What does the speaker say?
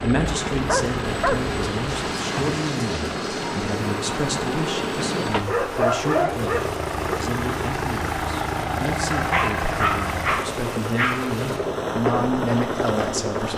The magistrate said that Turk was a most extraordinary man, and having expressed a wish to see him for a short period, presented afterwards. I have seen other people respecting him and non-Nemet Alexa